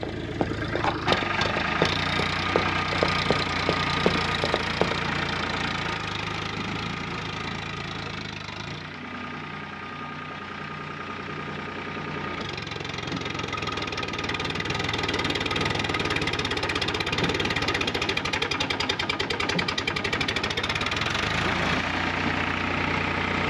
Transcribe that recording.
(no speech)